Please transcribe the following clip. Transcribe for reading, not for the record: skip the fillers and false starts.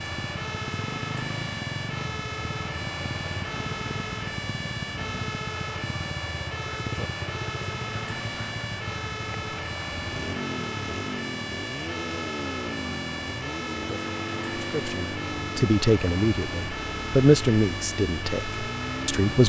To be taken immediately, but Mr. Meeks didn't take. The street was